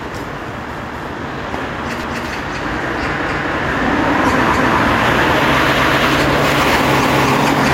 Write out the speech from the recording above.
(no speech)